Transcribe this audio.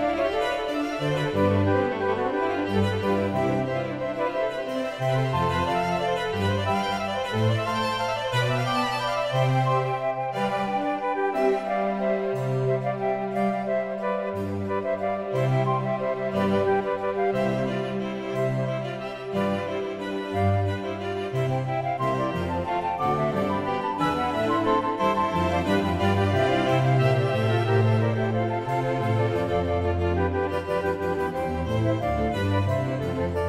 (no speech)